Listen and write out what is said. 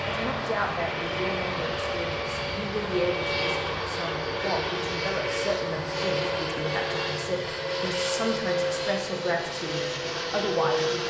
There's no doubt that with learning or experience, you will be able to listen to a song you want, which will direct certain other things which we have to consider. And sometimes express your gratitude, otherwise it would